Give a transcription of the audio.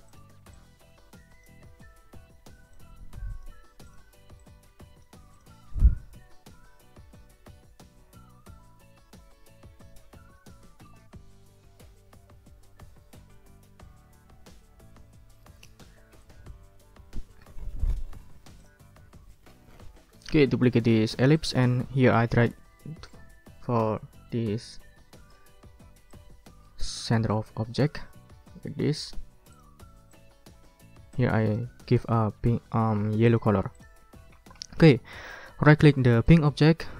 Okay, duplicate this ellipse, and here I tried for this center of object like this. Here I give a pink yellow color. Okay, right click the pink object,